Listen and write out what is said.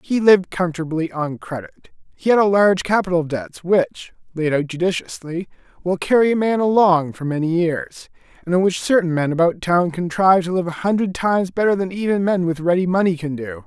he lived comfortably on credit. He had a large capital of debts which, laid out judiciously, will carry a man along for many years, and in which certain men about town contrive to live 100 times better than even men with ready money can do.